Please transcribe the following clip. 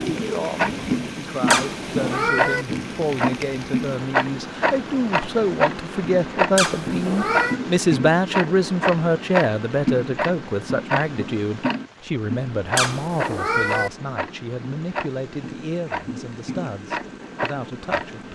he cried, turning to him, falling again to her knees. I do so want to forget what I have been. Mrs. Batch had risen from her chair the better to cope with such magnitude. She remembered how marvellously last night she had manipulated the earrings and the studs, without a touch of